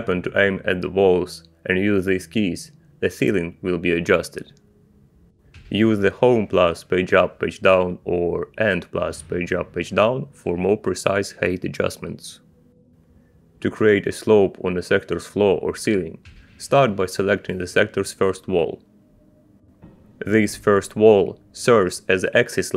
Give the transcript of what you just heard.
weapon to aim at the walls and use these keys, the ceiling will be adjusted. Use the Home plus Page Up, Page Down or End plus Page Up, Page Down for more precise height adjustments. To create a slope on the sector's floor or ceiling, start by selecting the sector's first wall. This first wall serves as the axis